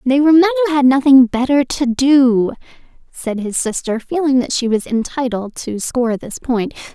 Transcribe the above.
They were men who had nothing better to do, said his sister, feeling that she was entitled to score this point.